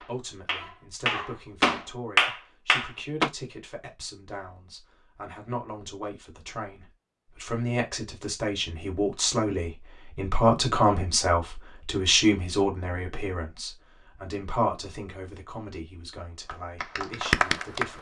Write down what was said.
Ultimately, instead of booking for Victoria, she procured a ticket for Epsom Downs and had not long to wait for the train. But from the exit of the station he walked slowly, in part to calm himself, to assume his ordinary appearance, and in part to think over the comedy he was going to play, or issue with the different